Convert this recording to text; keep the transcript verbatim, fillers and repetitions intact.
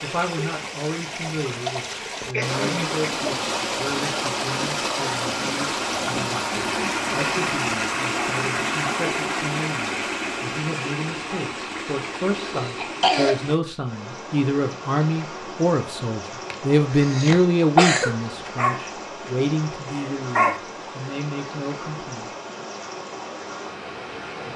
If I were not already familiar with the many books of realistic women, I could be perfect scenario. If you have made a mistake, for at first sight, there is no sign either of army or of soldier. They have been nearly a week in this trench, waiting to be relieved, and they make no complaint.